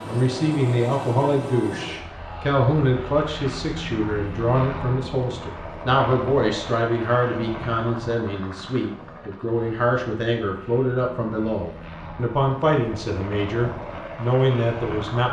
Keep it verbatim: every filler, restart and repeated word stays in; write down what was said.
Receiving the alcoholic douche, Calhoun had clutched his six-shooter and drawn it from its holster. Now her voice, striving hard to be condescending and sweet, but growing harsh with anger, floated up from below. And upon fighting, said the Major, knowing that there was not